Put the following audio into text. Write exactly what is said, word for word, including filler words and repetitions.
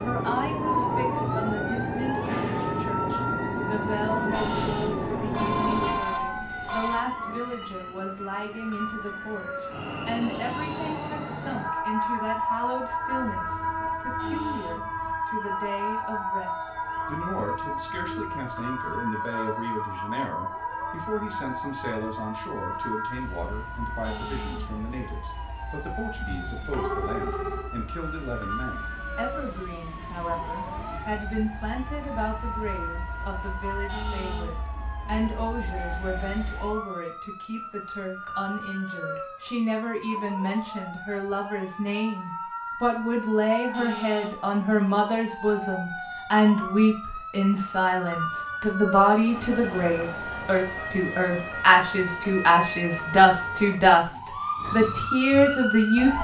Her eye was fixed on the distant village church. The bell had tolled for the evening service. The last villager was lagging into the porch, and everything had sunk into that hallowed stillness, peculiar to the day of rest. De Noort had scarcely cast anchor in the bay of Rio de Janeiro before he sent some sailors on shore to obtain water and buy provisions from the natives. But the Portuguese opposed the land and killed eleven men. Evergreens, however, had been planted about the grave of the village favorite, and osiers were bent over it to keep the turf uninjured. She never even mentioned her lover's name, but would lay her head on her mother's bosom and weep in silence. To the body to the grave, earth to earth, ashes to ashes, dust to dust. The tears of the youth